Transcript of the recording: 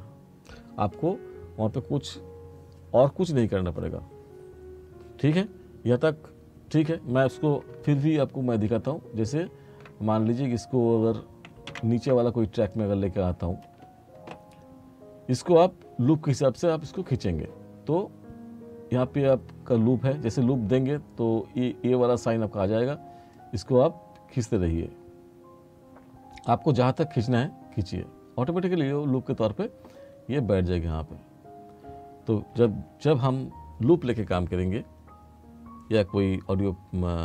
आपको वहाँ पे कुछ नहीं करना पड़ेगा। ठीक है, यहाँ तक ठीक है। मैं उसको फिर भी आपको मैं दिखाता हूँ। जैसे मान लीजिए कि इसको अगर नीचे वाला कोई ट्रैक में अगर लेके आता हूँ, इसको आप लूप के हिसाब से आप इसको खींचेंगे तो यहाँ पे आपका लूप है। जैसे लूप देंगे तो ये वाला साइन आपका आ जाएगा। इसको आप खींचते रहिए, आपको जहाँ तक खींचना है खींचिए, ऑटोमेटिकली लूप के तौर पे ये बैठ जाएगा यहाँ पे। तो जब हम लूप लेके काम करेंगे या कोई ऑडियो